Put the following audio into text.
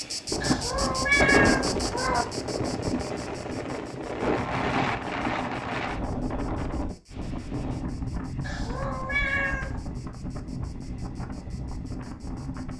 (no speech)